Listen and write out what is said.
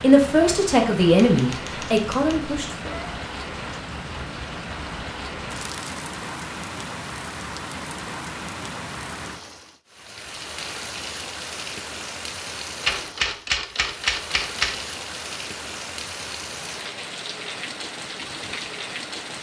In the first attack of the enemy, a column pushed through.